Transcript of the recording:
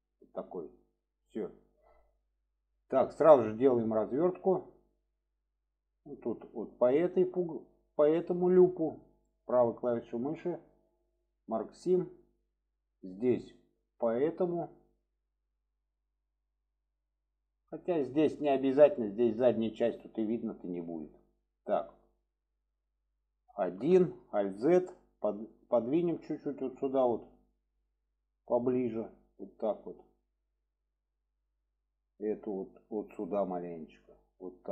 Вот такой. Все. Так, сразу же делаем развертку. Тут вот по этому люпу. Правой клавишей мыши. Mark Sim. Здесь по этому. Хотя здесь не обязательно. Здесь задняя часть тут и видно-то не будет. Так. 1. Alt-Z. Подвинем чуть-чуть вот сюда вот. Поближе. Вот так вот. Это вот сюда маленечко. Вот так.